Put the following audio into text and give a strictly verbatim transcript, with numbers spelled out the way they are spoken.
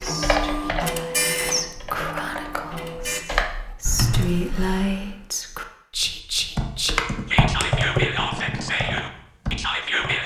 Streetlight Chronicles. Streetlight.